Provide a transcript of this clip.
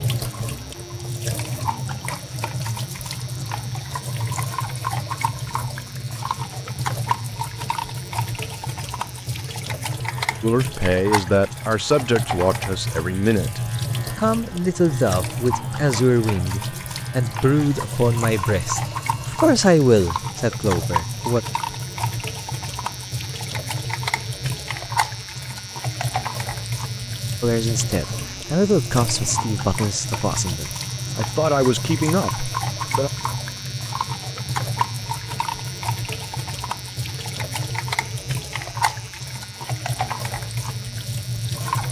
Ruler's pay is that our subjects watch us every minute. Come, little dove with azure wing, and brood upon my breast. Of course I will, said Clover. What? Players instead, and little cuffs with steel buttons to fasten them. I thought I was keeping up, but...